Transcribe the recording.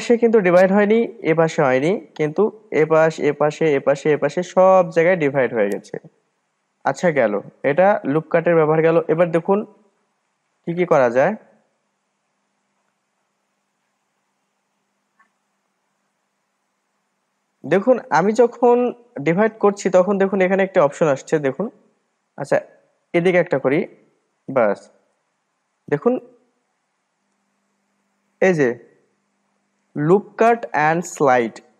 পাশে কিন্তু ডিভাইড হয়নি, এ পাশে হয়নি, কিন্তু এ পাশে সব জায়গায় ডিভাইড হয়ে গেছে। আচ্ছা গেল, এটা লুপ কাটের ব্যবহার গেল। এবার দেখুন কি কি করা যায়। দেখুন আমি যখন ডিভাইড করছি তখন দেখুন এখানে একটা অপশন আসছে, দেখুন। আচ্ছা এদিকে একটা করি, বাস দেখুন এই যে লুপ কাট অ্যান্ড স্লাইড,